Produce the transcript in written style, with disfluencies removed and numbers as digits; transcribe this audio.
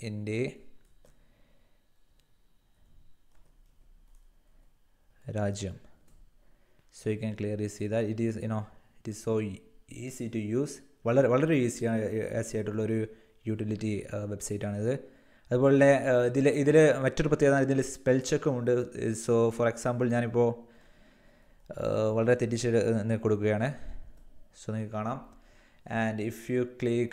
എൻ്റെ രാജ്യം. So you can clearly see that it is so easy to use. വളരെ easy ആയിട്ടുള്ളൊരു utility website ആണിത്. അതുപോലെ ഇതിൽ മറ്റൊരു പ്രത്യേകത, ഇതിൽ സ്പെൽ ചെക്കും ഉണ്ട്. സോ ഫോർ എക്സാമ്പിൾ ഞാനിപ്പോൾ വളരെ തെറ്റിച്ച് കൊടുക്കുകയാണ്. സോ നിങ്ങൾക്ക് കാണാം. And if you click